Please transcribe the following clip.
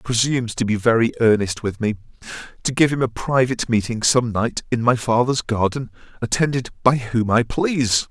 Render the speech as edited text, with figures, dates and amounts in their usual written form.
presumes to be very earnest with me, to give him a private meeting some night in my father's garden, attended by whom I please.